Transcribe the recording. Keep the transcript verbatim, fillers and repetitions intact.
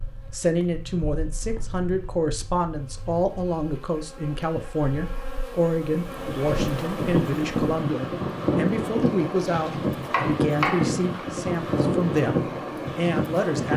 sending it to more than six hundred correspondents all along the coast in California, Oregon, Washington, and British Columbia. And before the week was out, I began to receive samples from them and letters